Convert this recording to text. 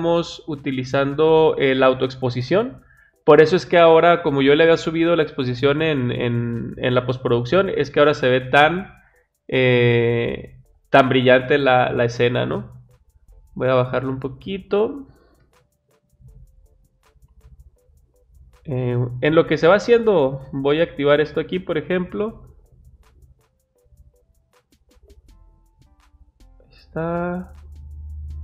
Estamos utilizando la autoexposición. Por eso es que ahora, como yo le había subido la exposición en la postproducción, es que ahora se ve tan brillante la escena, ¿no? Voy a bajarlo un poquito. En lo que se va haciendo, voy a activar esto aquí, por ejemplo. Ahí está.